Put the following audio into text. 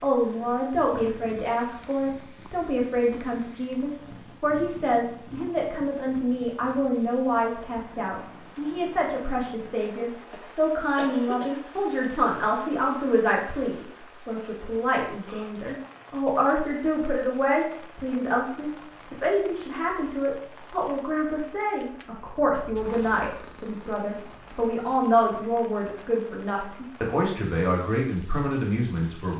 Oh, Laura, don't be afraid to ask for it. Don't be afraid to come to Jesus, for he says, 'Him that cometh unto me I will in no wise cast out.' And he is such a precious Saviour, so kind and loving." "Hold your tongue, Elsie. I'll do as I please," was the polite rejoinder. "Oh, Arthur, do put it away," pleaded Elsie. "If anything should happen to it, what will grandpa say?" "Of course you will deny it," said his brother, "for we all know your word is good for nothing." At Oyster Bay are great and permanent amusements for